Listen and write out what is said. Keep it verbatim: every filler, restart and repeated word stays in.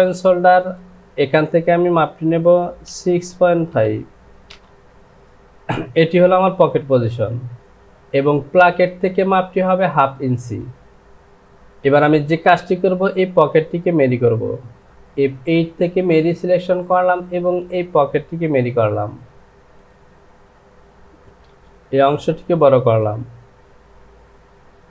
Shoulder এখান থেকে আমি মাপটি নেব সিক্স পয়েন্ট ফাইভ। এটি হলো আমার পকেট পজিশন এবং প্লাকেট থেকে মাপটি হবে হাফ ইঞ্চি। এবার আমি যে কাজটি করব, এই পকেটটিকে মেরি করব। এফ এইট থেকে মেরি সিলেকশন করলাম এবং এই পকেটটিকে মেরি করলাম, এই অংশটিকে বড় করলাম।